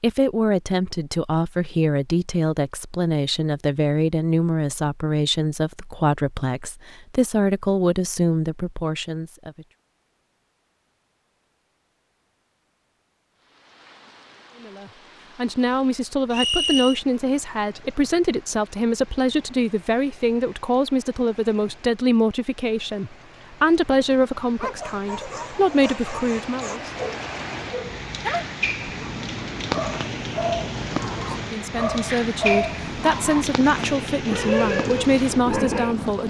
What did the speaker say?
If it were attempted to offer here a detailed explanation of the varied and numerous operations of the quadruplex, this article would assume the proportions of a And now Mrs. Tulliver had put the notion into his head, it presented itself to him as a pleasure to do the very thing that would cause Mr. Tulliver the most deadly mortification, and a pleasure of a complex kind, not made up of crude malice. Been spent in servitude, that sense of natural fitness and rank which made his master's downfall a